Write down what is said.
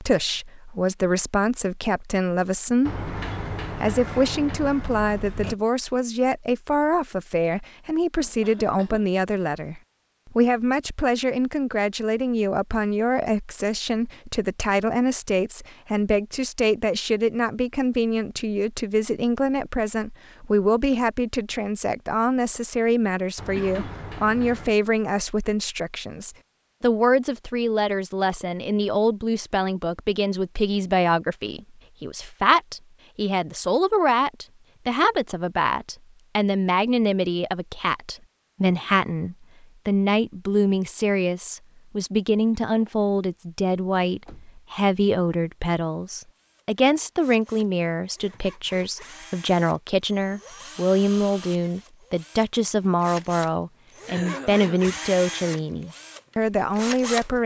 "Tush," was the response of Captain Levison, as if wishing to imply that the divorce was yet a far-off affair, and he proceeded to open the other letter. "We have much pleasure in congratulating you upon your accession to the title and estates, and beg to state that should it not be convenient to you to visit England at present, we will be happy to transact all necessary matters for you, on your favoring us with instructions." The words of 3 letters lesson in the old blue spelling book begins with Piggy's biography. He was fat, he had the soul of a rat, the habits of a bat, and the magnanimity of a cat. Manhattan, the night blooming cereus, was beginning to unfold its dead white, heavy-odored petals. Against the wrinkly mirror stood pictures of General Kitchener, William Muldoon, the Duchess of Marlborough, and Benvenuto Cellini. The only reparation